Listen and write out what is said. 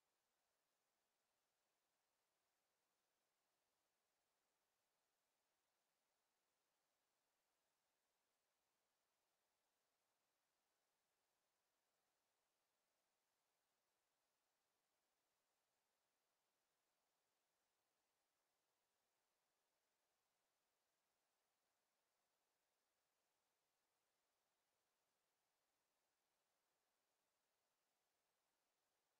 (no speech)